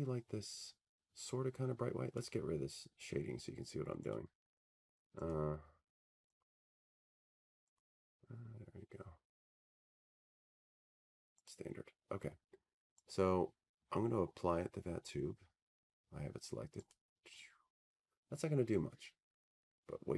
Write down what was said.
like this sort of kind of bright white. Let's get rid of this shading so you can see what I'm doing. There we go. Standard. Okay. So I'm going to apply it to that tube. I have it selected. That's not going to do much. But what